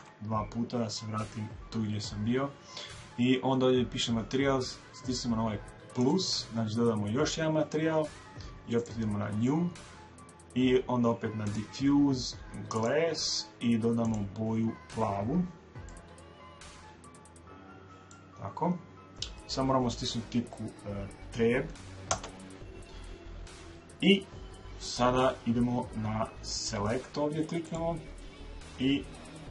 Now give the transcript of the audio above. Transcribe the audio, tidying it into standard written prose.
2 puta da se vratim tu gdje sam bio. I onda ovdje piše materials, stisnemo na ovaj plus, znači dodamo još jedan materijal i opet idemo na new i onda opet na diffuse glass i dodamo boju plavu. Tako. Samo moramo stisnuti tipku tab. I sada idemo na select, ovdje kliknemo i